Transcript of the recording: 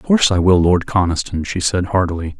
"Of course I will, Lord Conniston," she said heartily.